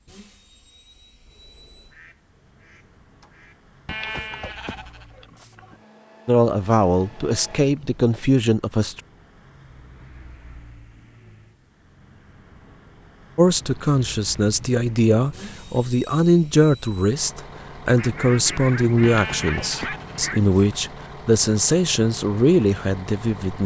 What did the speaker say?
General avowal to escape the confusion of a force to consciousness the idea of the uninjured wrist and the corresponding reactions, in which the sensations really had the vivid